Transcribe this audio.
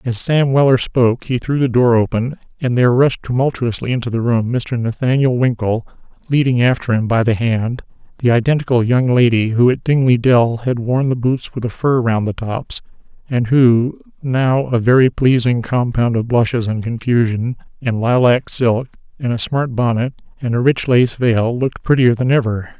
As Sam Weller spoke, he threw the door open, and there rushed tumultuously into the room Mr. Nathaniel Winkle, leading after him by the hand the identical young lady who at Dingley Dell had worn the boots with a fur round the tops, and who, now a very pleasing compound of blushes and confusion, and lilac silk, and a smart bonnet, and a rich lace veil, looked prettier than ever.